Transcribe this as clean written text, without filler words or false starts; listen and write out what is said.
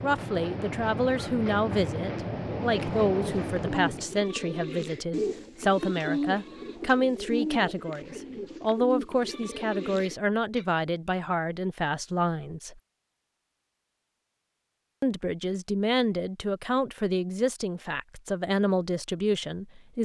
Roughly, the travelers who now visit, like those who for the past century have visited South America, come in 3 categories, although of course these categories are not divided by hard and fast lines. Land bridges demanded to account for the existing facts of animal distribution is